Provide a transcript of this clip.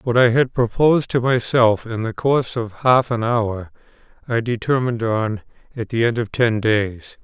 What I had proposed to myself in the course of half an hour, I determined on at the end of 10 days.